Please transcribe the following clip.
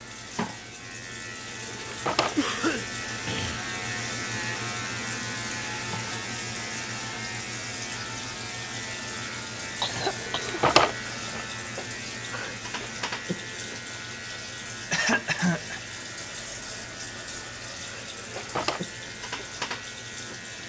(no speech)